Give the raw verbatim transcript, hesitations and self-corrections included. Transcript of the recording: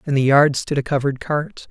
In the yard stood a covered cart,